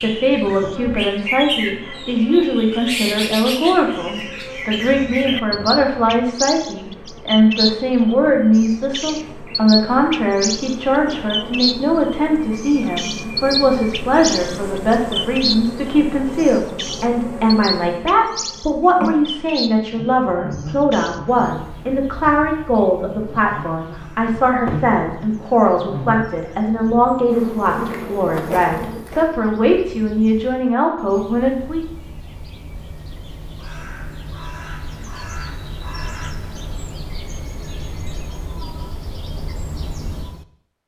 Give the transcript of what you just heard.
The fable of Cupid and Psyche is usually considered allegorical. The Greek name for a butterfly is Psyche, and the same word means thistle. On the contrary, he charged her to make no attempt to see him, for it was his pleasure, for the best of reasons, to keep concealed. And am I like that? But what were you saying that your lover, Clodagh, was? In the clary gold of the platform, I saw her fez and corals reflected as an elongated blotch of florid red. Zephyr waved to you in the adjoining alcove when it pleased.